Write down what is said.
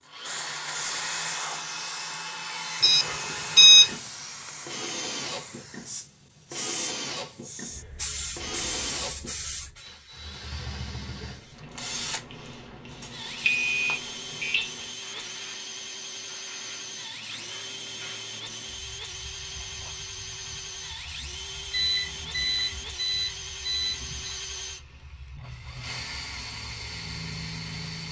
(no speech)